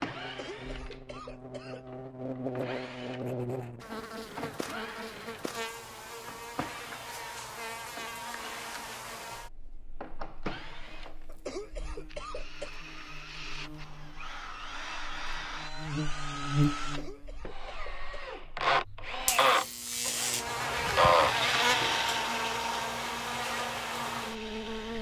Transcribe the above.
(no speech)